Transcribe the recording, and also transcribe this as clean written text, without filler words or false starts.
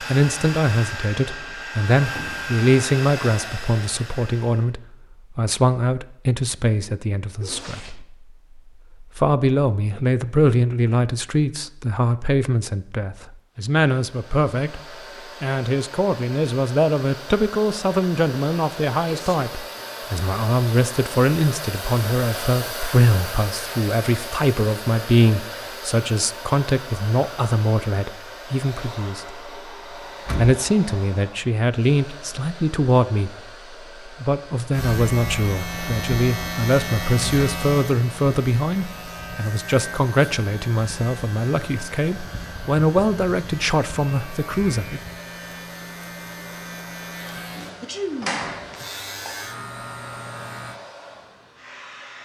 An instant I hesitated, and then, releasing my grasp upon the supporting ornament, I swung out into space at the end of the strap. Far below me lay the brilliantly lighted streets, the hard pavements and death. His manners were perfect, and his courtliness was that of a typical southern gentleman of the highest type. As my arm rested for an instant upon her, I felt a thrill pass through every fibre of my being, such as contact with no other mortal had even produced. And it seemed to me that she had leaned slightly toward me, but of that I was not sure. Gradually, I left my pursuers further and further behind, and I was just congratulating myself on my lucky escape when a well-directed shot from the cruiser hit.